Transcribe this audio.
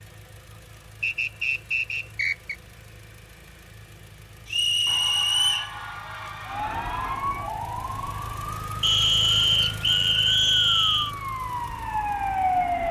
(no speech)